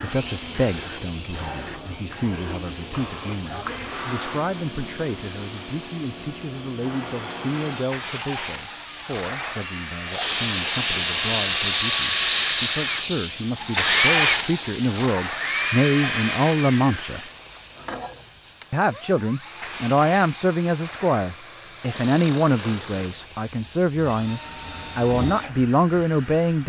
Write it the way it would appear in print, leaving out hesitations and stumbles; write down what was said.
The Duchess begged Don Quixote, as he seemed to have a repentant manner, to describe and portray to her the beauty and features of the Lady Dulcinea del Toboso, for, judging by what fame accompanied the broad of her beauty, he felt sure she must be the fairest creature in the world, nay, in all La Mancha. I have children, and I am serving as a squire. If in any one of these ways I can serve your Highness, I will not be longer in obeying